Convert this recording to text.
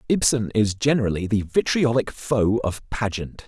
Ibsen is generally the vitriolic foe of pageant.